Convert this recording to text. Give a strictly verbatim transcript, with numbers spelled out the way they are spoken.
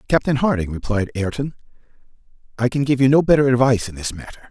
"Captain Harding," replied Ayrton, "I can give you no better advice in this matter.